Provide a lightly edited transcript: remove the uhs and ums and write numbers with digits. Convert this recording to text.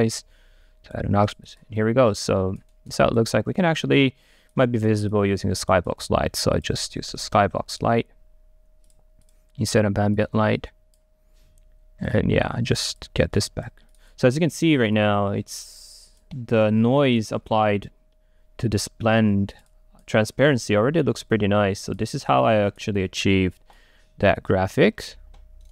to add an announcement. And here we go. So this is how it looks like. We can actually, might be visible using the skybox light. So I just use the skybox light instead of ambient light. And yeah, I just get this back. So as you can see right now, it's the noise applied to this blend transparency already looks pretty nice. So this is how I actually achieved that graphics.